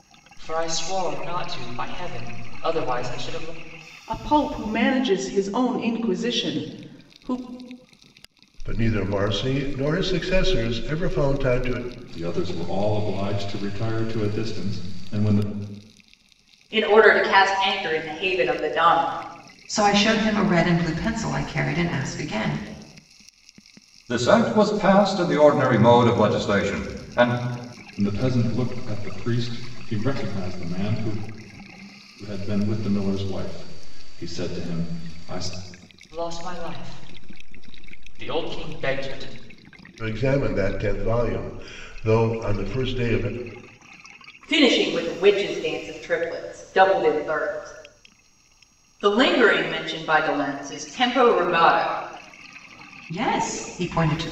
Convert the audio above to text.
For I swore not to, by heaven, otherwise I should have... A pope who manages his own inquisition, But neither Marcy nor his successors ever found time to... The others were all obliged to retire to a distance, and when in order to cast anchor in the haven of the Dharma. So I showed him a red and blue pencil I carried and asked again. This act was passed in the ordinary mode of legislation, and... When the peasant looked at the priest, he recognized the man who had been with the miller's wife. He said to him, I lost my life. The old king begged her to examine that 10th volume, though on the first day of it... Finishing with the witch's dance of triplets, doubled in thirds. The lingering mentioned by Dolens is tempo rubato. Yes, he pointed to